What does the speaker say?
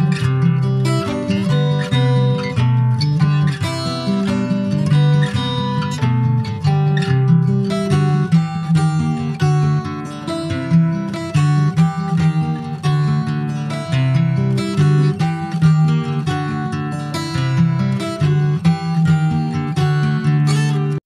(no speech)